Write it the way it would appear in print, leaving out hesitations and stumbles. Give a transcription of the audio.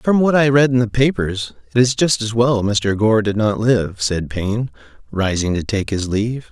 "From what I read in the papers, it is just as well Mr. Gore did not live," said Payne, rising to take his leave.